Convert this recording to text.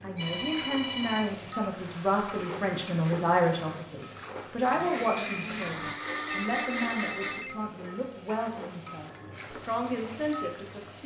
I know he intends to marry into some of his rascally Frenchmen or his Irish officers, but I will watch them close, and let the man that would supplant me look well to himself. Strong incentive to succeed.